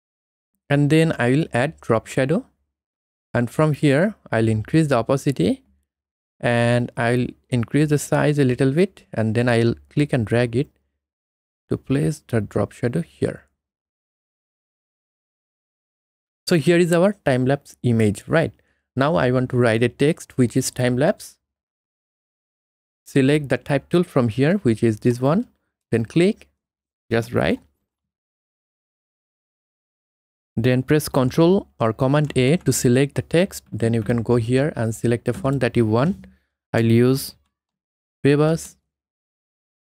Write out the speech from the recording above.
And then I will add drop shadow. And from here, I'll increase the opacity and I'll increase the size a little bit. And then I'll click and drag it to place the drop shadow here. So here is our time-lapse image, right? Now I want to write a text which is time-lapse. Select the type tool from here, which is this one. Then click, just write. Then press Ctrl or Command A to select the text. Then you can go here and select a font that you want. I'll use Pebas.